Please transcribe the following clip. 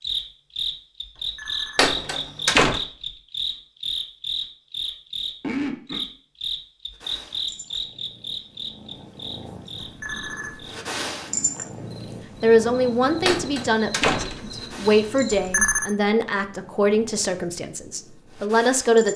There is only one thing to be done at present. Wait for day, and then act according to circumstances. But let us go to the